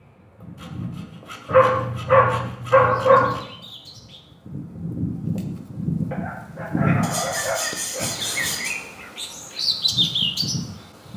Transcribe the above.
(no speech)